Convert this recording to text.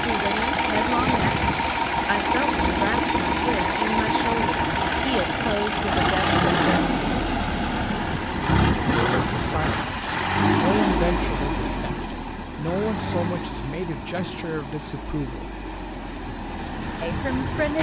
Then, headlong after, I felt the grasping grip in my shoulder. He had closed with a desperate grip. There was a silence. No one ventured a dissent. No one so much as made a gesture of disapproval. Hey, from friend